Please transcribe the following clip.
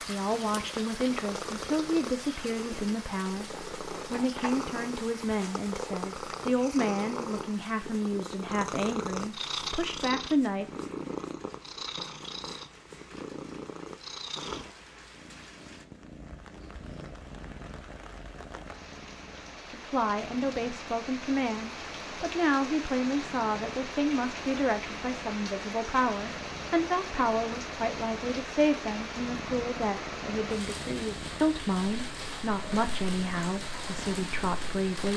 They all watched him with interest until he had disappeared within the palace, when the king turned to his men and said, The old man, looking half amused and half angry, pushed back the knight to fly and obey spoken command, but now he plainly saw that the thing must be directed by some invisible power, and that power was quite likely to save them from the cruel death that had been decreed. Don't mind. Not much, anyhow, asserted Trot bravely.